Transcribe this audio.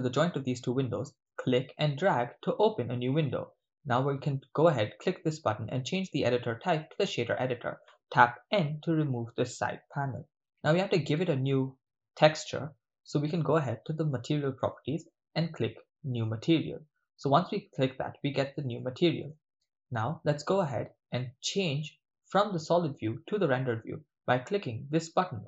the joint of these two windows, click and drag to open a new window. Now we can go ahead, click this button and change the editor type to the shader editor. Tap N to remove this side panel. Now we have to give it a new texture, so we can go ahead to the material properties and click new material. So once we click that, we get the new material. Now let's go ahead and change from the solid view to the rendered view by clicking this button